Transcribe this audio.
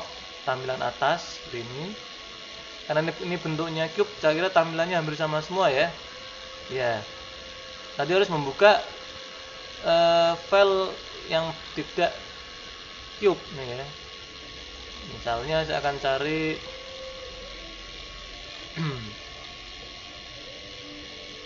tampilan atas ini. Karena ini bentuknya cube, saya kira tampilannya hampir sama semua ya. Ya. Tadi harus membuka file yang tidak cube nih ya. Misalnya saya akan cari